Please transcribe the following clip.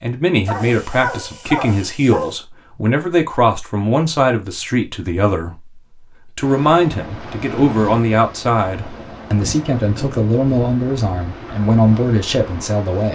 and Minnie had made a practice of kicking his heels whenever they crossed from one side of the street to the other, to remind him to get over on the outside. And the sea captain took the little mill under his arm and went on board his ship and sailed away.